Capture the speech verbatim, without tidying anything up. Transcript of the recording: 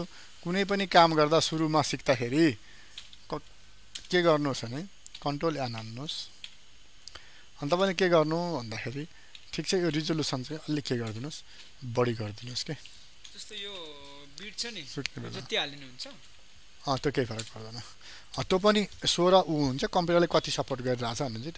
कुनै पनि काम गर्दा सुरुमा सिक्दाखेरि के गर्नुहोस् भने कन्ट्रोल एन हान्नुहोस् अनि तपाईले के गर्नु भन्दाखेरि ठीक छ यो रिजोल्युसन चाहिँ अलि के गर्दिनुस् बढी गर्दिनुस् के जस्तो यो बिट छ नि जति हालिनु हुन्छ अ त्यो केही फरक पर्दैन अ त्यो पनि सोह्र उ हुन्छ कम्प्युटरले कति सपोर्ट गरिरहेछ भन्ने चाहिँ